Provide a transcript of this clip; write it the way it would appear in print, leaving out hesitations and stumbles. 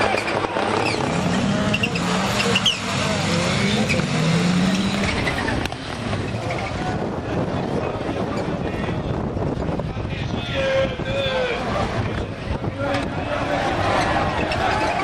(no speech)